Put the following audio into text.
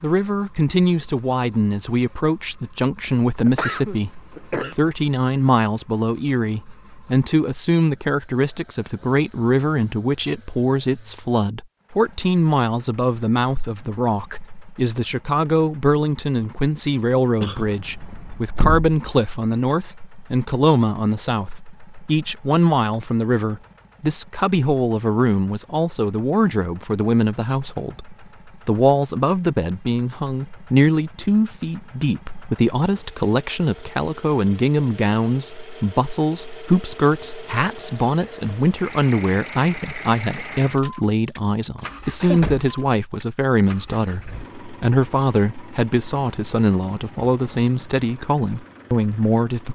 The river continues to widen as we approach the junction with the Mississippi, 39 miles below Erie, and to assume the characteristics of the great river into which it pours its flood. 14 miles above the mouth of the Rock is the Chicago, Burlington, and Quincy Railroad Bridge, with Carbon Cliff on the north and Coloma on the south, each 1 mile from the river. This cubbyhole of a room was also the wardrobe for the women of the household, the walls above the bed being hung nearly 2 feet deep with the oddest collection of calico and gingham gowns, bustles, hoop skirts, hats, bonnets, and winter underwear I think I had ever laid eyes on. It seemed that his wife was a ferryman's daughter, and her father had besought his son-in-law to follow the same steady calling, growing more difficult.